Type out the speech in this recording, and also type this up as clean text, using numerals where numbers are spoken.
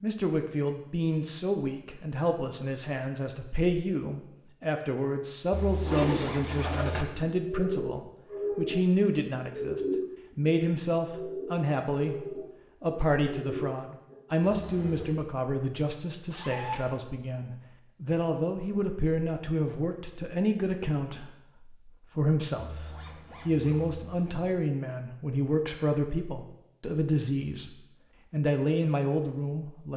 Mr. Wickfield being so weak and helpless in his hands as to pay you, afterwards, several sums of interest on a pretended principal, which he knew did not exist, made himself, unhappily, a party to the fraud. "I must do Mr. Micawber the justice to say," Traddles began, "that although he would appear not to have worked to any good account for himself, he is a most untiring man when he works for other people, of a disease, and I lay in my old room, like